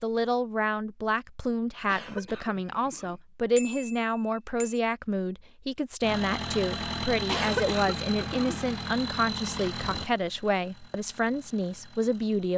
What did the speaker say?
The little, round, black-plumed hat was becoming also, but in his now more prosaic mood he could stand that too, pretty as it was in an innocent, unconsciously coquettish way. But his friend's niece was a beauty